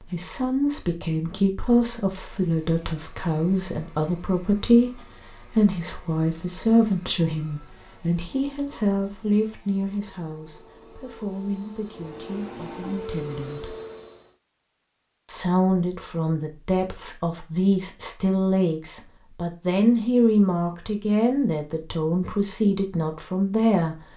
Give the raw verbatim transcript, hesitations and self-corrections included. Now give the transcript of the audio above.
His sons became keepers of Philodotus' cows and other property, and his wife a servant to him, and he himself lived near his house, performing the duty of an attendant. Sounded from the depths of these still lakes, but then he remarked again that the tone proceeded not from there,